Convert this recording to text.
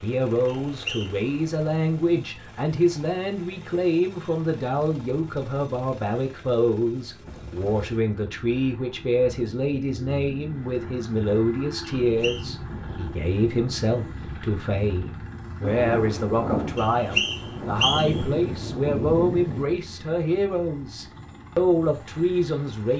He arose to raise a language, and his land reclaim from the dull yoke of her barbaric foes, watering the tree which bears his lady's name with his melodious tears. He gave himself to fame. Where is the Rock of Triumph, the high place where Rome embraced her heroes? The soul of treason's